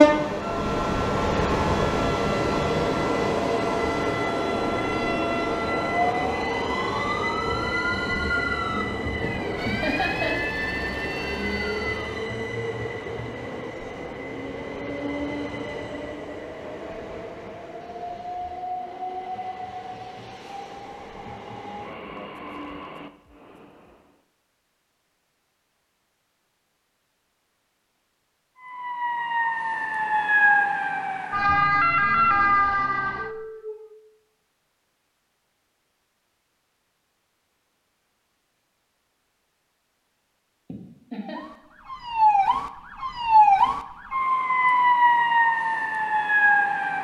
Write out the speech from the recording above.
(no speech)